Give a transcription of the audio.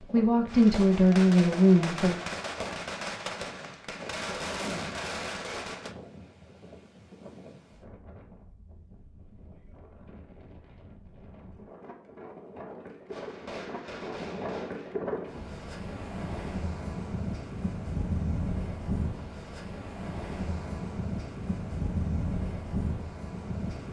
We walked into a dirty little room